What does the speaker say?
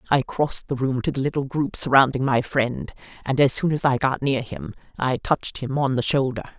I crossed the room to the little group surrounding my friend, and as soon as I got near him, I touched him on the shoulder.